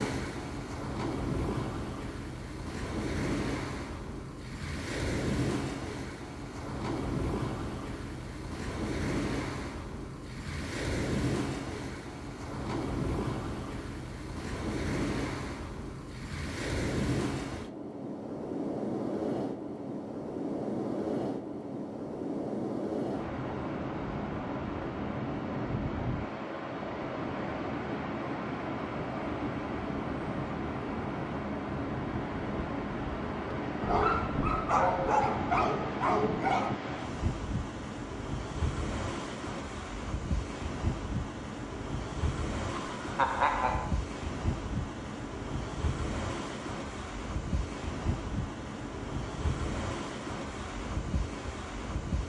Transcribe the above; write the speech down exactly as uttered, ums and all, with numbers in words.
(no speech)